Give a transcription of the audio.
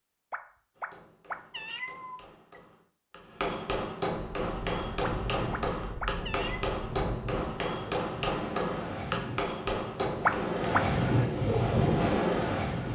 (no speech)